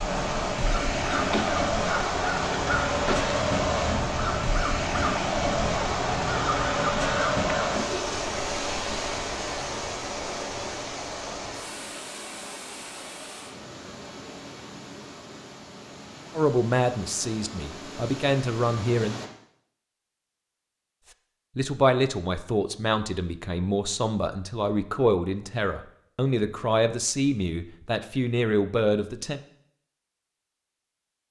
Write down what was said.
Horrible madness seized me. I began to run here and... Little by little my thoughts mounted and became more sombre until I recoiled in terror. Only the cry of the sea mew, that funereal bird of the